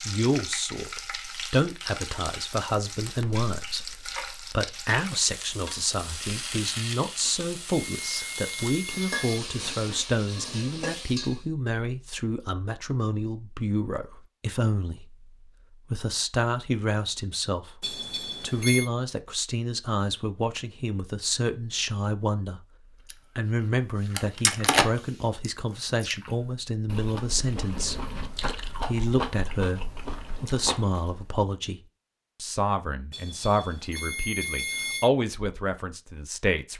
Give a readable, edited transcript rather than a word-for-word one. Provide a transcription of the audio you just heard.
your sort don't advertise for husband and wives. But our section of society is not so faultless that we can afford to throw stones even at people who marry through a matrimonial bureau. If only. With a start he roused himself, to realise that Christina's eyes were watching him with a certain shy wonder, and remembering that he had broken off his conversation almost in the middle of a sentence, he looked at her with a smile of apology. Sovereign and sovereignty repeatedly, always with reference to the states